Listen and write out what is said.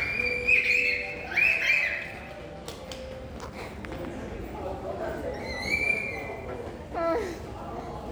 (no speech)